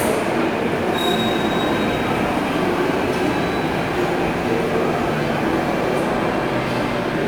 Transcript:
(no speech)